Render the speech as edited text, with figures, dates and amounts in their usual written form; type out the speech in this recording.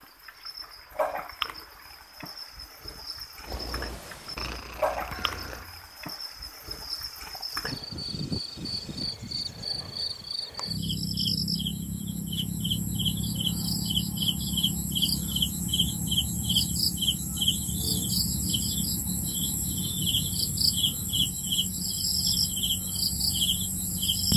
(no speech)